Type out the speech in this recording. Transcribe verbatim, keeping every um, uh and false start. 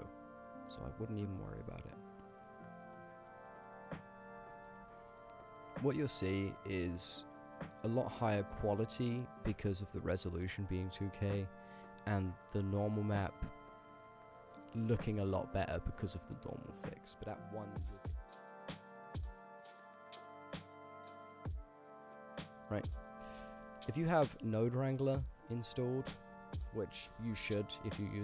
so I wouldn't even worry about it. What you'll see is a lot higher quality because of the resolution being two K, and the normal map looking a lot better because of the normal fix. But at one, right, if you have Node Wrangler installed, which you should if you use